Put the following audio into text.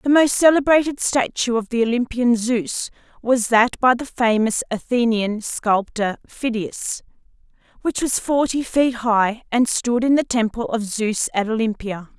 The most celebrated statue of the Olympian Zeus was that by the famous Athenian sculptor Phidias, which was 40 feet high and stood in the temple of Zeus at Olympia.